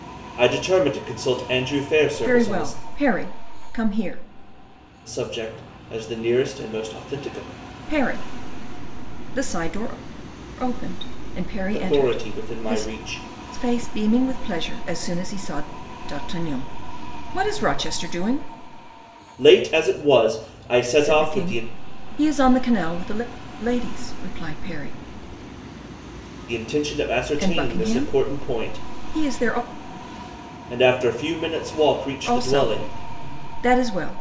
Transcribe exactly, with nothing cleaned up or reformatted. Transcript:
I determined to consult Andrew Fairservice. Very well. His... Harry, come here. Subject as the nearest and most authentic of... Harry. The side door opened, and Perry entered. Authority within my his reach. His face beaming with pleasure as soon as he saw D'Artagnan. What is Rochester doing? Late as it was, I set Said off the with the... He is on the canal with the la ladies, replied Perry. The intention of ascertaining this important point. He is there. And after a few minutes' walk reached also, the dwelling. That is well.